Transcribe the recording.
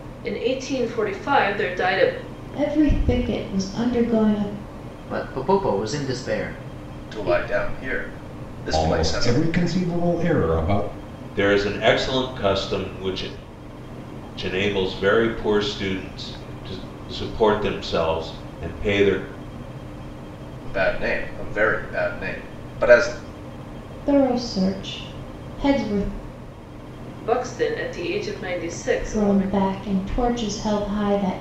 In 1845, there died a... Every thicket was undergoing a... But Popopo was in despair. To lie down here. This place has every conceivable error about... There is an excellent custom which enables very poor students to support themselves and pay their... Bad name, a very bad name. But as... Thorough search. Heads were... Buxton, at the age of 96... thrown back and torches held high that